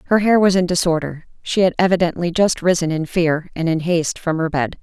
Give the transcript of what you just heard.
Her hair was in disorder. She had evidently just risen in fear and in haste from her bed.